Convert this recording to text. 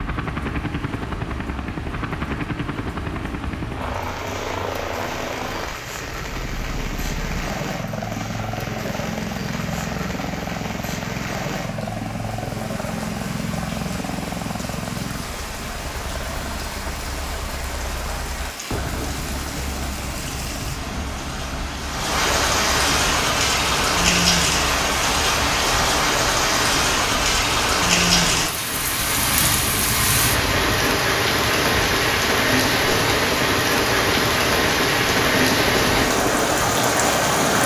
(no speech)